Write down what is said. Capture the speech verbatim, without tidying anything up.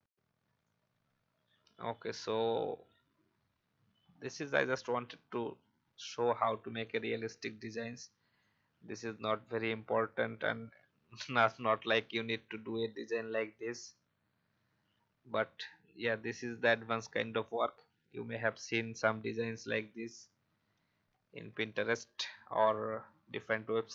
Okay, so this is, I just wanted to show how to make a realistic designs. This is not very important and not not like you need to do a design like this, but yeah, this is the advanced kind of work. You may have seen some designs like this in Pinterest or different websites.